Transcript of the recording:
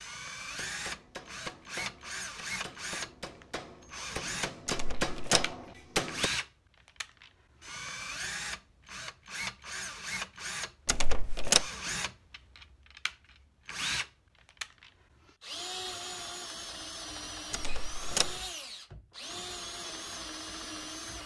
(no speech)